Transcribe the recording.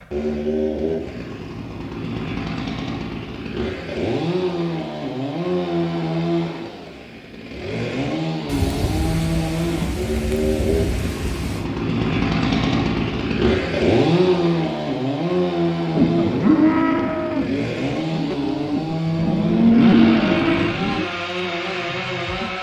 (no speech)